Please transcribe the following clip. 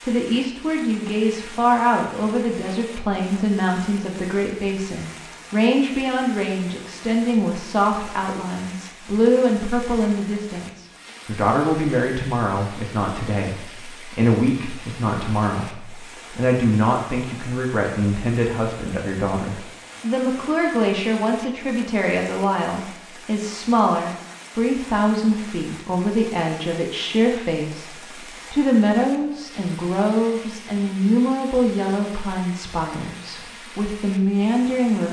To the eastward you gaze far out over the desert plains and mountains of the Great Basin, range beyond range extending with soft outlines, blue and purple in the distance. Your daughter will be married tomorrow, if not today. In a week, if not tomorrow. And I do not think you can regret the intended husband of your daughter. The McClure Glacier, once a tributary of the Lyell, is smaller, 3,000 feet over the edge of its sheer face, to the meadows and groves and innumerable yellow pine spires, with the meandering river